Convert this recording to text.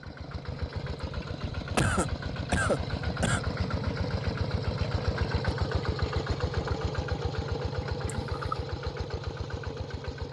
(no speech)